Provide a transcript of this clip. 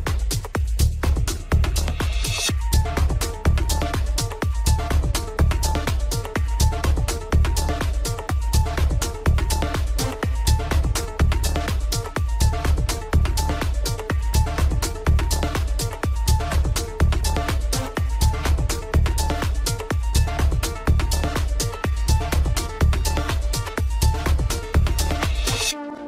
(no speech)